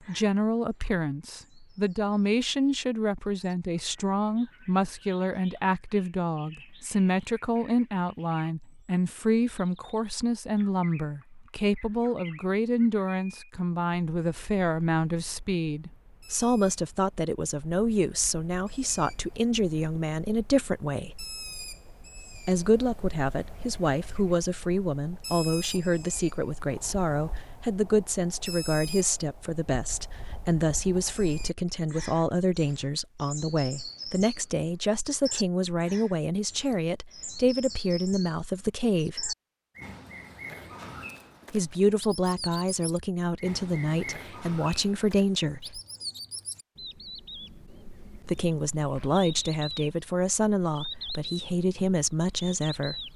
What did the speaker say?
General appearance. The Dalmatian should represent a strong, muscular, and active dog, symmetrical in outline and free from coarseness and lumber, capable of great endurance combined with a fair amount of speed. Saul must have thought that it was of no use, so now he sought to injure the young man in a different way. As good luck would have it, his wife, who was a free woman, although she heard the secret with great sorrow, had the good sense to regard his step for the best, and thus he was free to contend with all other dangers on the way. The next day, just as the king was riding away in his chariot, David appeared in the mouth of the cave. His beautiful black eyes are looking out into the night and watching for danger. The king was now obliged to have David for a son-in-law, but he hated him as much as ever.